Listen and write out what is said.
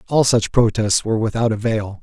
All such protests were without avail.